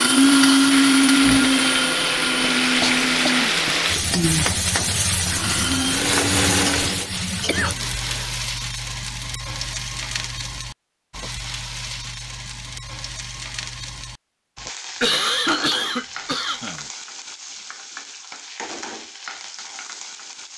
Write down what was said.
(no speech)